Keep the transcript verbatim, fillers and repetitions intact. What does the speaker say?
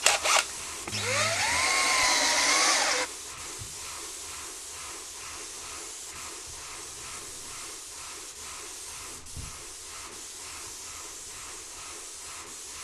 (no speech)